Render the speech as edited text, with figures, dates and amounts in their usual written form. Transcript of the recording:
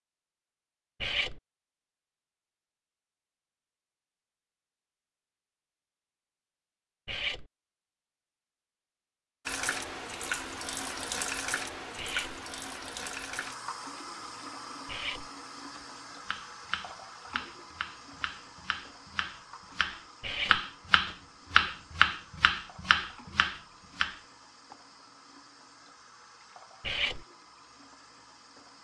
(no speech)